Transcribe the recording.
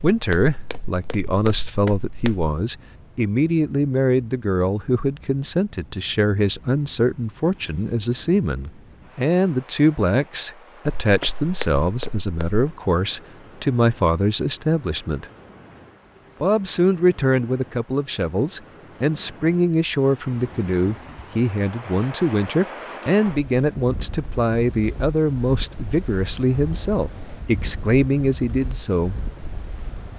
Winter, like the honest fellow that he was, immediately married the girl who had consented to share his uncertain fortune as a seaman, and the two blacks attached themselves, as a matter of course, to my father's establishment. Bob soon returned with a couple of shovels, and springing ashore from the canoe, he handed one to Winter, and began at once to ply the other most vigorously himself, exclaiming as he did so,